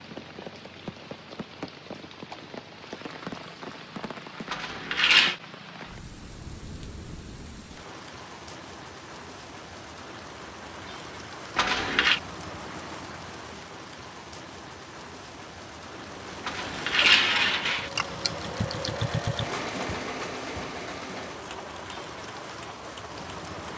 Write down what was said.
(no speech)